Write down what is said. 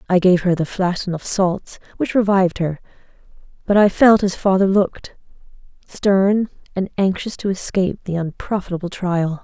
I gave her the flagon of salts, which revived her, but I felt as father looked, stern and anxious to escape the unprofitable trial.